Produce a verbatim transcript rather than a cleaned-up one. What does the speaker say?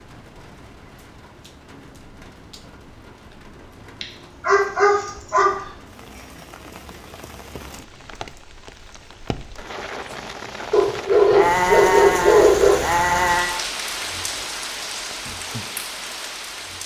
(no speech)